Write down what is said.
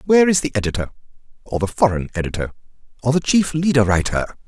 Where is the editor, or the foreign editor, or the chief leader writer?